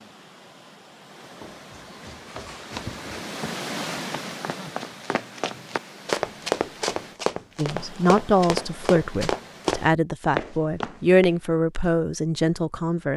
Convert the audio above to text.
Not dolls to flirt with, added the fat boy, yearning for repose and gentle converse.